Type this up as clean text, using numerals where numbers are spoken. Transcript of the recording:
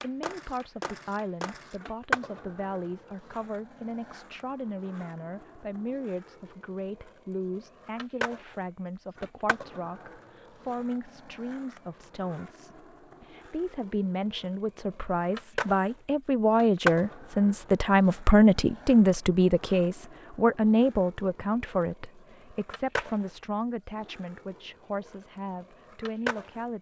In many parts of the island the bottoms of the valleys are covered in an extraordinary manner by myriads of great loose angular fragments of the quartz rock forming streams of stones. These have been mentioned with surprise by every voyager since the time of Pernety. Accepting this to be the case, were unable to account for it, except from the strong attachment which horses have to any locality